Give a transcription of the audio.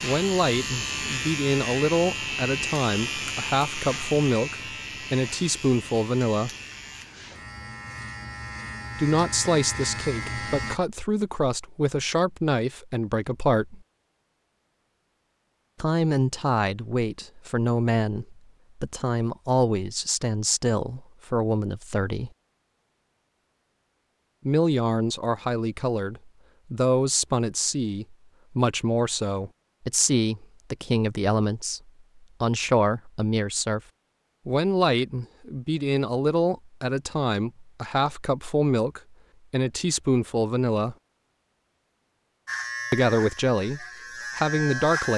When light, beat in a little at a time, a half cup full milk, and a teaspoonful vanilla. Do not slice this cake, but cut through the crust with a sharp knife and break apart. Time and tide wait for no man, but time always stands still for a woman of 30. Mill yarns are highly colored, those spun at sea, much more so. At sea, the king of the elements. On shore, a mere surf. When light, beat in a little at a time, a half cup full milk, and a teaspoonful vanilla, together with jelly, having the dark layer